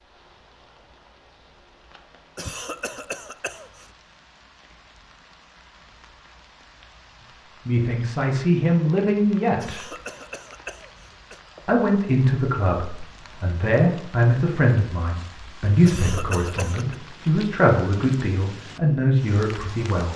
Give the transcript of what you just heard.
Methinks I see him living yet. I went into the club, and there I met a friend of mine, a newspaper correspondent who has travelled a good deal and knows Europe pretty well.